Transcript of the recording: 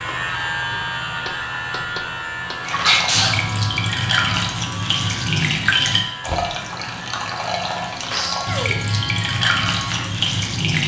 (no speech)